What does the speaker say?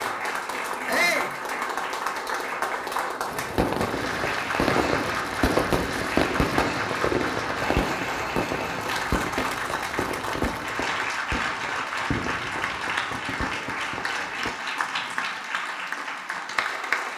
(no speech)